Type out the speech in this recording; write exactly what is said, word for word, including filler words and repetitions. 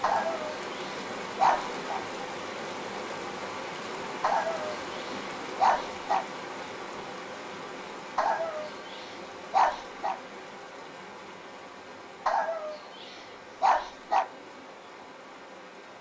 (no speech)